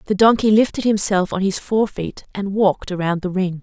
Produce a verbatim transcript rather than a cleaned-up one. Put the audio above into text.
The donkey lifted himself on his forefeet and walked around the ring.